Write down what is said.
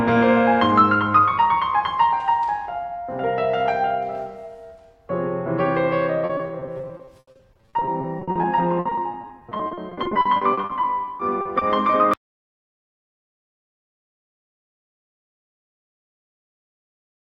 (no speech)